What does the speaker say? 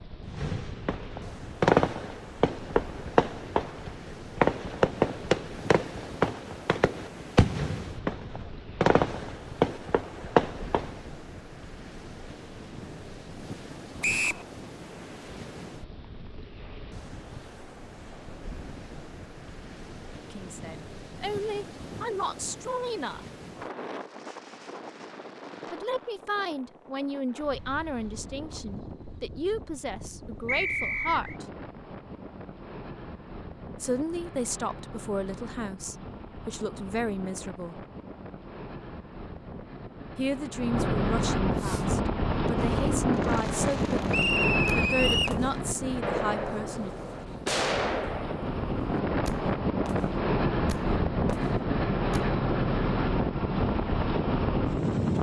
Only I'm not strong enough. But let me find, when you enjoy honor and distinction, that you possess a grateful heart. Suddenly they stopped before a little house, which looked very miserable. Here the dreams were rushing past, but they hastened by so quickly that Gerda could not see the high personage.